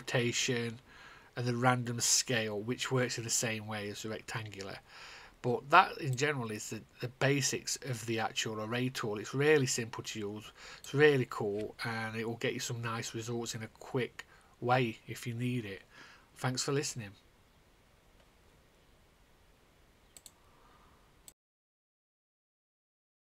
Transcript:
rotation and the random scale, which works in the same way as the rectangular. But that in general is the basics of the actual array tool. It's really simple to use, it's really cool, and it will get you some nice results in a quick way if you need it. Thanks for listening.